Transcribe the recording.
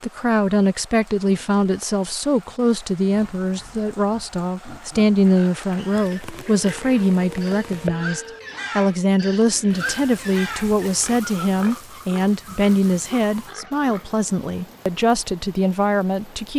The crowd unexpectedly found itself so close to the emperors that Rostov, standing in the front row, was afraid he might be recognized. Alexander listened attentively to what was said to him and, bending his head, smiled pleasantly, adjusted to the environment to keep